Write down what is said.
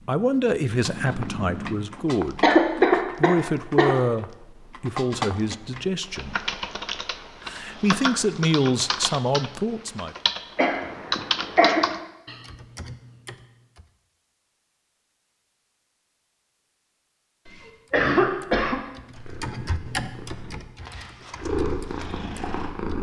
I wonder if his appetite was good, or if also his digestion. Methinks at meals some odd thoughts might...